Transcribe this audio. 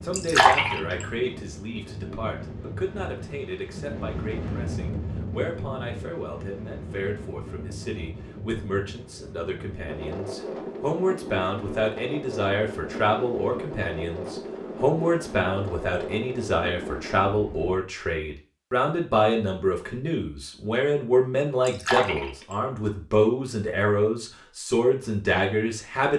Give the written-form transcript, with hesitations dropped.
Some days after, I craved his leave to depart, but could not obtain it except by great pressing, whereupon I farewelled him and fared forth from his city, with merchants and other companions, homewards bound without any desire for travel or companions, homewards bound without any desire for travel or trade, surrounded by a number of canoes, wherein were men like devils, armed with bows and arrows, swords and daggers,